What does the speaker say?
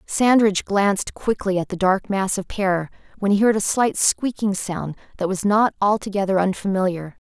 Sandridge glanced quickly at the dark mass of pear when he heard a slight squeaking sound that was not altogether unfamiliar.